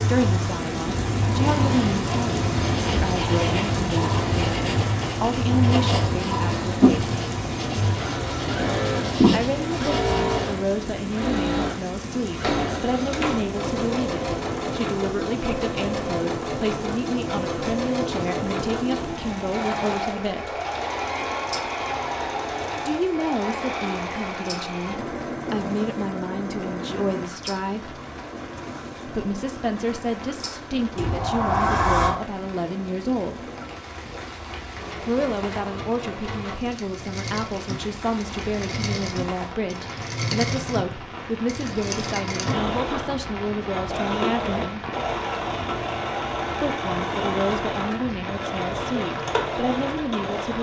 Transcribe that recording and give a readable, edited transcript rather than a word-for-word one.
During this dialogue, Jiao Yun and Kelly, her eyes rolling from one to the other, all the animation fading out of her face. I read in the book once that the rose that Annie made will smell sweet, but I've never been able to believe it. She deliberately picked up Anne's clothes, placed them neatly on a prim little chair, and then taking up the candle, went over to the bed. "Do you know," said Anne confidentially, "I've made up my mind to enjoy this drive." But Mrs. Spencer said distinctly that she wanted a girl about 11 years old. Marilla was out in the orchard picking a handful of summer apples when she saw Mr. Barry coming over the log bridge, and up the slope, with Mrs. Barry beside him, and a whole procession of little girls trailing after him. Book once that a rose by Annie Renee would smell sweet, but I've never been able to